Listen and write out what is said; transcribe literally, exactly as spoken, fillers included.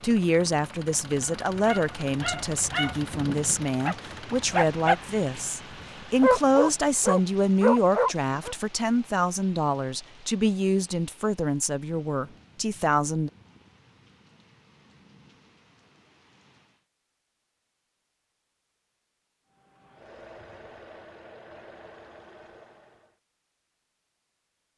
Two years after this visit, a letter came to Tuskegee from this man, which read like this. Enclosed, I send you a New York draft for ten thousand dollars to be used in furtherance of your work. fifty thousand dollars.